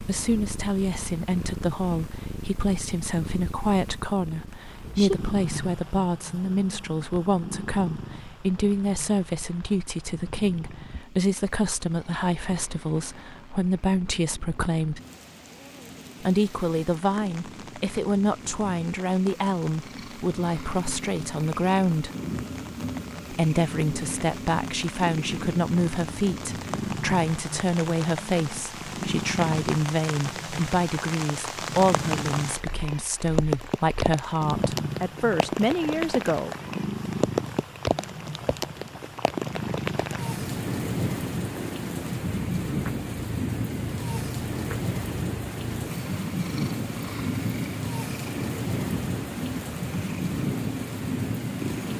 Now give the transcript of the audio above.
As soon as Taliesin entered the hall, he placed himself in a quiet corner, near the place where the bards and the minstrels were wont to come, in doing their service and duty to the king, as is the custom at the high festivals, when the bounty is proclaimed. And equally the vine, if it were not twined round the elm, would lie prostrate on the ground. Endeavouring to step back, she found she could not move her feet. Trying to turn away her face, she tried in vain, and by degrees all her limbs became stony, like her heart. At first, many years ago.